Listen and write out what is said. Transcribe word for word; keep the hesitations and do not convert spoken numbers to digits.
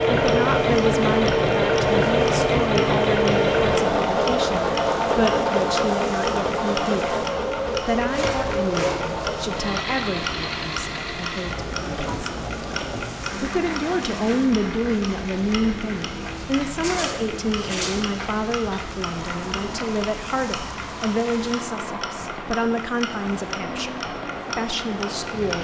He could not rid his mind of that indeed story already in the course of publication, but of which he had not yet concluded. That I, at least, should tell everything of himself I hated. Who could endure to own the doing of a mean thing? In the summer of eighteen eighty, my father left London and went to live at Harding, a village in Sussex, but on the confines of Hampshire. Fashionable school